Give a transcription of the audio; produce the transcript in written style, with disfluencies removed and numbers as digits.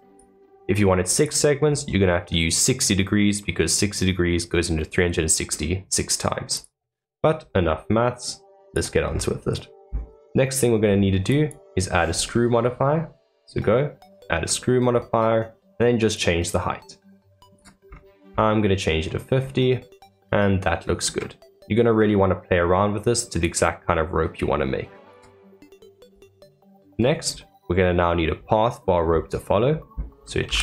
If you wanted 6 segments, you're going to have to use 60 degrees because 60 degrees goes into 360 6 times. But enough maths, let's get on with it. Next thing we're going to need to do is add a screw modifier. So go, add a screw modifier, and then just change the height. I'm going to change it to 50, and that looks good. You're going to really want to play around with this to the exact kind of rope you want to make. Next, we're going to now need a path for our rope to follow. So